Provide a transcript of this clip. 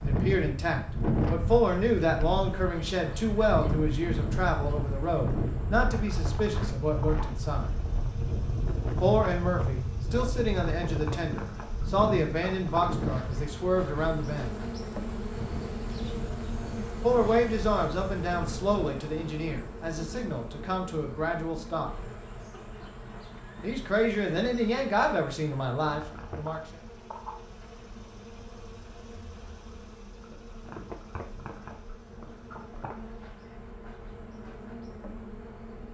It appeared intact, but Fuller knew that long curving shed too well through his years of travel over the road not to be suspicious of what lurked inside. Fuller and Murphy, still sitting on the edge of the tender, saw the abandoned box truck as they swerved around the bend. Fuller waved his arms up and down slowly to the engineer as a signal to come to a gradual stop. "He's crazier than any Yank I've ever seen in my life," remarked Shep.